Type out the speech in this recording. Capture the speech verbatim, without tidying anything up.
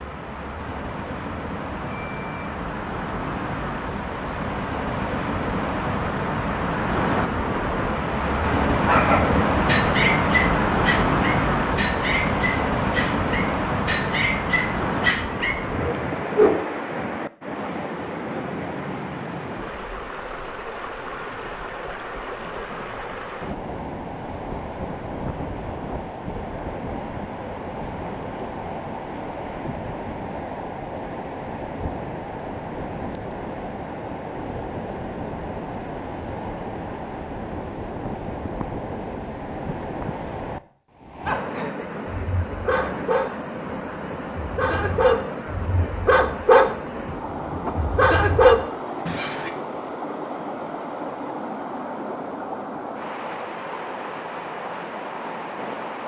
(no speech)